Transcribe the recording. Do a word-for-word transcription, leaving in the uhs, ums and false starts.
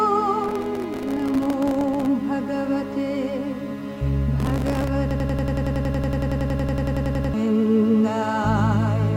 (no speech)